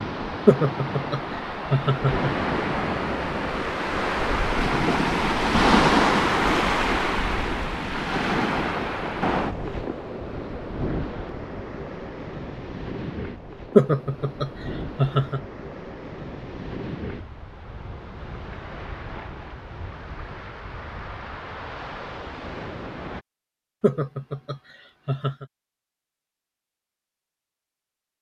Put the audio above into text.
(no speech)